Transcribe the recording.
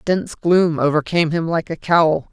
Dense gloom overcame him like a cowl.